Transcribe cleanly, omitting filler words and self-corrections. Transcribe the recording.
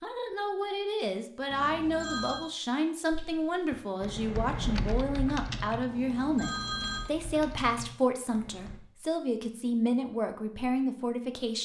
I don't know what it is, but I know the bubbles shine something wonderful as you watch them boiling up out of your helmet. They sailed past Fort Sumter. Sylvia could see men at work repairing the fortification.